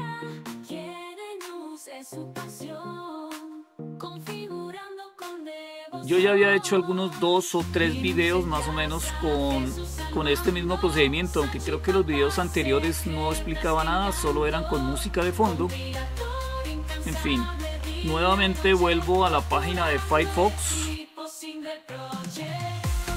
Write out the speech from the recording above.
quiere luz, es su pasión, configurando con devoción. Yo ya había hecho algunos 2 o 3 videos más o menos con este mismo procedimiento, aunque creo que los videos anteriores no explicaban nada, solo eran con música de fondo. En fin, nuevamente vuelvo a la página de Firefox.